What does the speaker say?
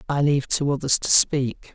I leave to others to speak.